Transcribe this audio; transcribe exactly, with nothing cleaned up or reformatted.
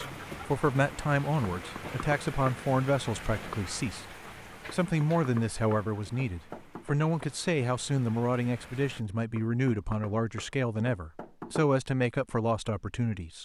for from that time onwards, attacks upon foreign vessels practically ceased. Something more than this, however, was needed, for no one could say how soon the marauding expeditions might be renewed upon a larger scale than ever, so as to make up for lost opportunities.